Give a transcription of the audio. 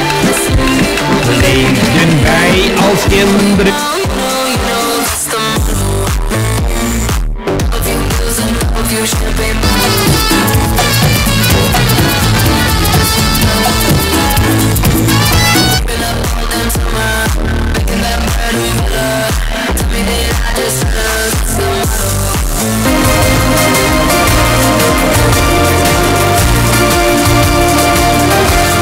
Leefden wij als kinderen.